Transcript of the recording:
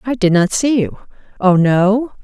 I did not see you. Oh, no?